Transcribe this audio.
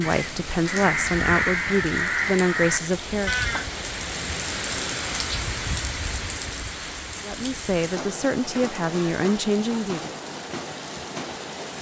wife depends less on outward beauty than on graces of character. Let me say that the certainty of having your unchanging beauty